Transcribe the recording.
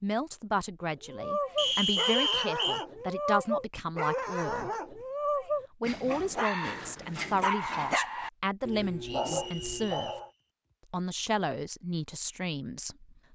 Melt the butter gradually and be very careful that it does not become like oil. When all is well mixed and thoroughly hot, add the lemon juice and serve on the shallows near to streams.